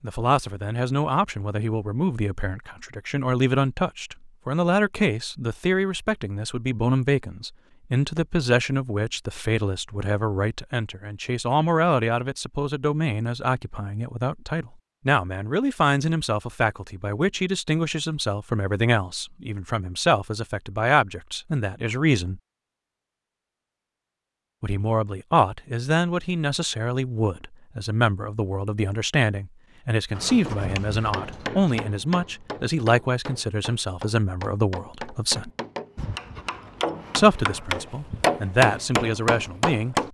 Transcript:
The philosopher then has no option whether he will remove the apparent contradiction or leave it untouched, for in the latter case, the theory respecting this would be bonum vacans, into the possession of which the fatalist would have a right to enter and chase all morality out of its supposed domain as occupying it without title. Now man really finds in himself a faculty by which he distinguishes himself from everything else, even from himself as affected by objects, and that is reason. What he morally ought is then what he necessarily would, as a member of the world of the understanding, and is conceived by him as an ought only inasmuch as he likewise considers himself as a member of the world of sense. Self to this principle, and that simply as a rational being,